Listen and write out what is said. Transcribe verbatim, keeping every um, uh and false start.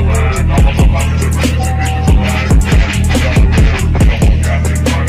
(no speech)